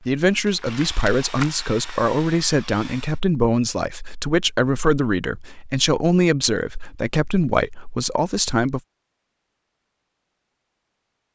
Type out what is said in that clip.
The adventures of these pirates on this coast are already set down in Captain Bowen's life, to which I refer the reader, and shall only observe that Captain White was all this time before